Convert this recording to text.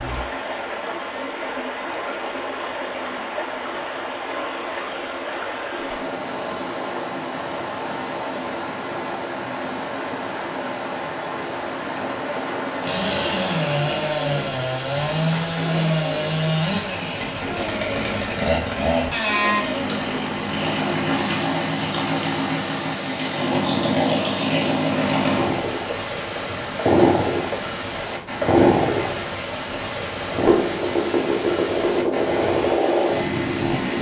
(no speech)